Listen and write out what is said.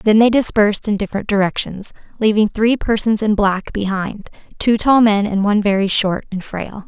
Then they dispersed in different directions, leaving 3 persons in black behind, 2 tall men and 1 very short and frail.